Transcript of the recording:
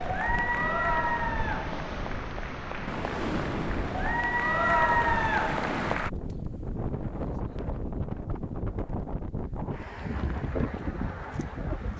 (no speech)